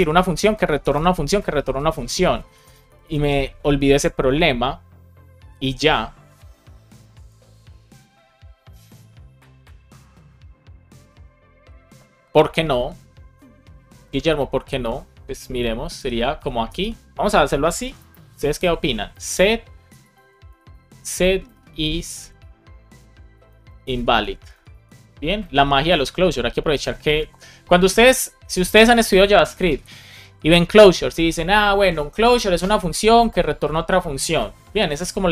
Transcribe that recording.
una función que retorna una función que retorna una función. Y me olvidé ese problema. Y ya. ¿Por qué no? Guillermo, ¿por qué no? Pues miremos, sería como aquí. Vamos a hacerlo así. ¿Ustedes qué opinan? Set is invalid. Bien, la magia de los closures. Hay que aprovechar que cuando ustedes, si ustedes han estudiado JavaScript y ven closures y dicen, ah, bueno, un closure es una función que retorna otra función. Bien, esa es como